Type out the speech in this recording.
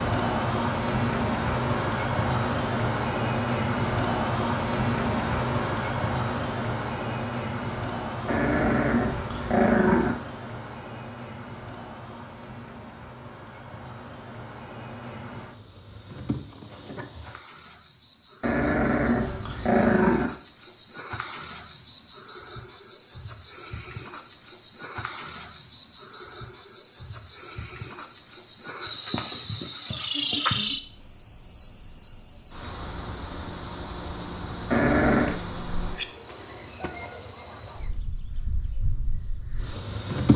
(no speech)